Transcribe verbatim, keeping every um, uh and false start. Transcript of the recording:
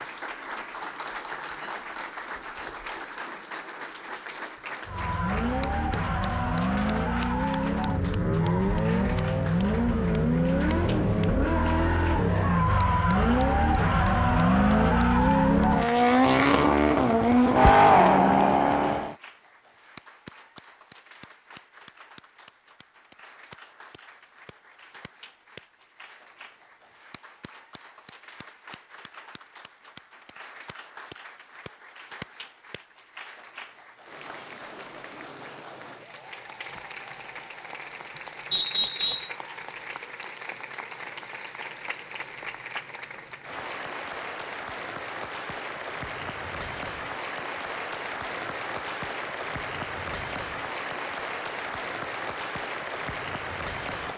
(no speech)